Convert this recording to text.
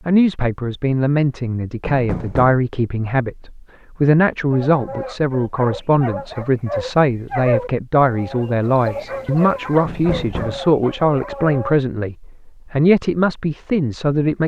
A newspaper has been lamenting the decay of the diary-keeping habit, with the natural result that several correspondents have written to say that they have kept diaries all their lives, in much rough usage of a sort which I will explain presently, and yet it must be thin so that it